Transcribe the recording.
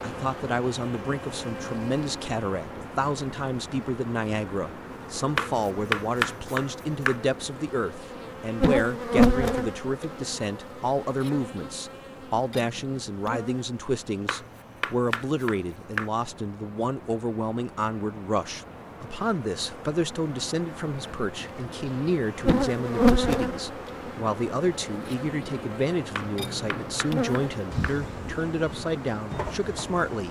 I thought that I was on the brink of some tremendous cataract, 1,000 times deeper than Niagara, some fall where the waters plunged into the depths of the earth, and where, gathering for the terrific descent, all other movements, all dashings and writhings and twistings, were obliterated and lost into the one overwhelming onward rush. Upon this, Featherstone descended from his perch and came near to examine the proceedings, while the other two, eager to take advantage of the new excitement, soon joined him. Peter turned it upside down, shook it smartly,